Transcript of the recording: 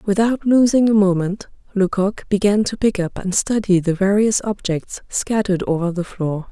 Without losing a moment, Lecoq began to pick up and study the various objects scattered over the floor.